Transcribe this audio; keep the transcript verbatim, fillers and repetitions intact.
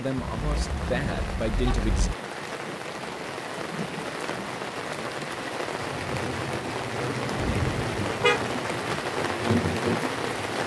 them almost bad by dint of ex-